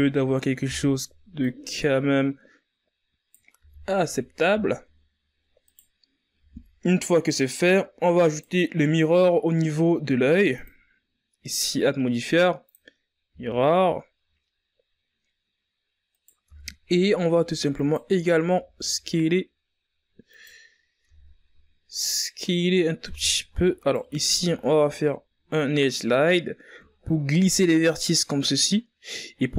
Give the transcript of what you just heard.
d'avoir quelque chose de quand même acceptable. Une fois que c'est fait, on va ajouter le mirror au niveau de l'œil. Ici, add modifier, mirror. Et on va tout simplement également scaler un tout petit peu. Alors ici, on va faire un edge slide pour glisser les vertices comme ceci. Et pour